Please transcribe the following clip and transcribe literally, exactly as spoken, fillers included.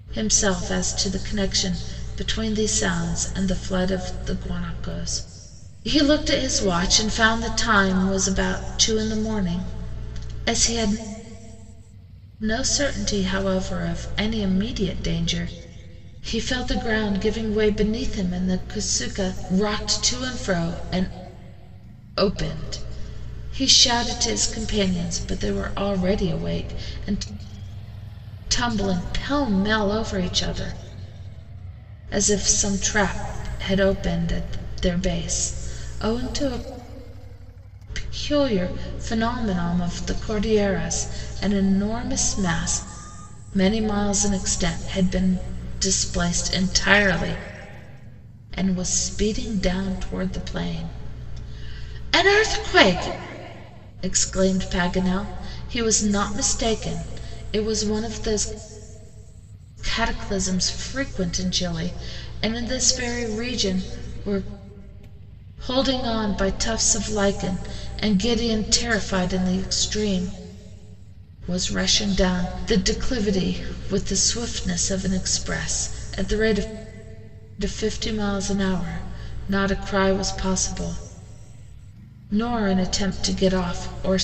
himself as to the connection between these sounds and the flight of the guanacos. He looked at his watch and found the time was about two in the morning. As he had no certainty, however, of any immediate danger, he felt the ground giving way beneath him, and the kasuka rocked to and fro and opened. He shouted to his companions, but they were already awake and tumbling pell-mell over each other, as if some trap had opened at their base. Owing to a peculiar phenomenon of the Cordilleras, an enormous mass, many miles in extent, had been displaced entirely and was speeding down toward the plain. "An earthquake!" exclaimed Paganel. He was not mistaken. It was one of those cataclysms frequent in Chile, and in this very region, where, holding on by tufts of lichen, and Gideon, terrified in the extreme, was rushing down the declivity with the swiftness of an express, at the rate of fifty miles an hour. Not a cry was possible, nor an attempt to get off or